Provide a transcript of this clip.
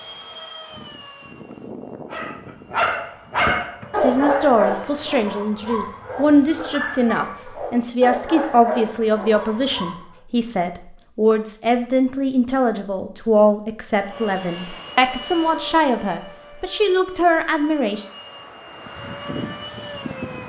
In a story so strangely introduced. "One district's enough, and Sviazhsky's obviously of the opposition," he said, words evidently intelligible to all except Levin. Rebecca, somewhat shy of her, but she looked her admiration.